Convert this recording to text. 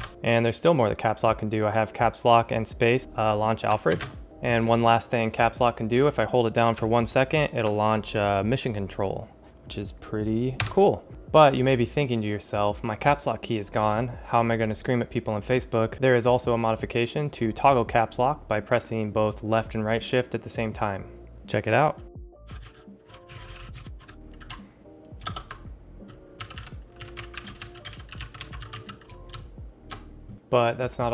And there's still more that Caps Lock can do. I have Caps Lock and space launch Alfred. And one last thing Caps Lock can do, if I hold it down for 1 second, it'll launch Mission Control, which is pretty cool. But you may be thinking to yourself, my Caps Lock key is gone. How am I going to scream at people on Facebook? There is also a modification to toggle Caps Lock by pressing both left and right shift at the same time. Check it out. But that's not